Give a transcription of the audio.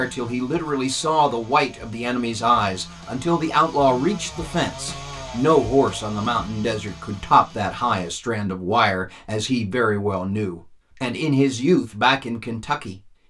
till he literally saw the white of the enemy's eyes, until the outlaw reached the fence. No horse on the mountain desert could top that high a strand of wire, as he very well knew. And in his youth back in Kentucky,